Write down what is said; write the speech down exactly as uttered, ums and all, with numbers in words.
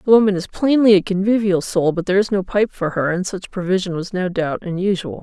The woman is plainly a convivial soul, but there is no pipe for her, and such provision was no doubt unusual.